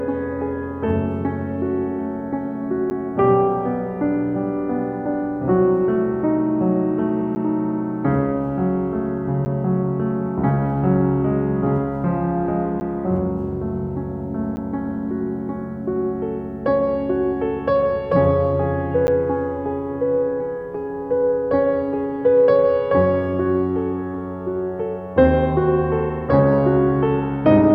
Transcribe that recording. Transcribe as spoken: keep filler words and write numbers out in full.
(no speech)